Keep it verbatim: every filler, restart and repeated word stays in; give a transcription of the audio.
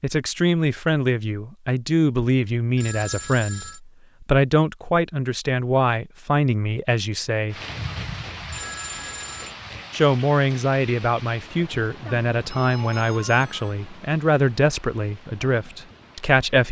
It's extremely friendly of you. I do believe you mean it as a friend. But I don't quite understand why, finding me, as you say, show more anxiety about my future than at a time when I was actually, and rather desperately, adrift. Catch F